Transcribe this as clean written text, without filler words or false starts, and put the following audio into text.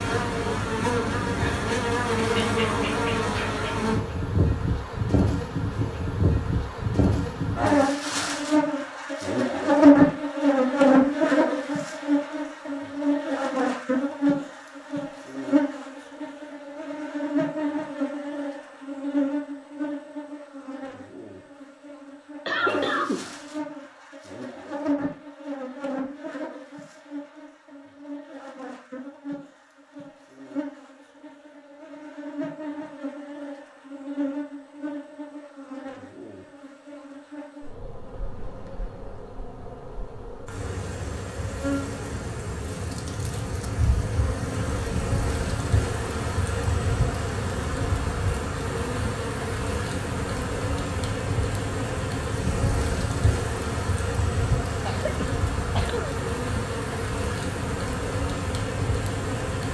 (no speech)